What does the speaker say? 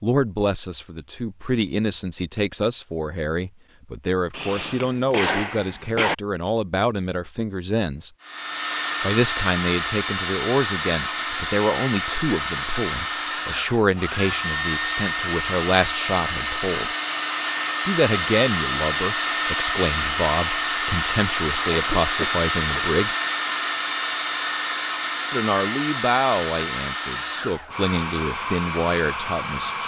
Lord bless us for the two pretty innocents he takes us for, Harry. But there, of course, you don't know as we've got his character and all about him at our fingers' ends." By this time they had taken to their oars again, but there were only 2 of them pulling, a sure indication of the extent to which our last shot had told. "Do that again, you lubber!" exclaimed Bob, contemptuously apostrophizing the brig. "In our lee bow," I answered, still clinging to the thin wire topmast